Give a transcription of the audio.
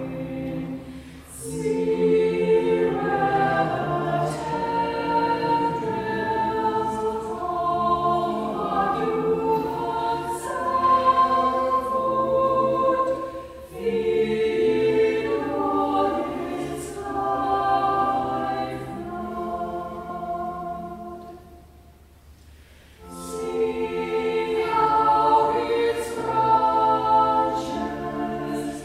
(no speech)